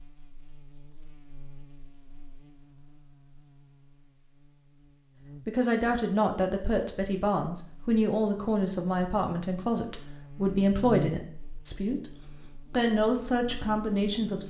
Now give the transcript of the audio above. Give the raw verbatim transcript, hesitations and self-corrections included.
Because I doubted not that the pert Betty Barnes, who knew all the corners of my apartment and closet, would be employed in it. Dispute? That no such combinations of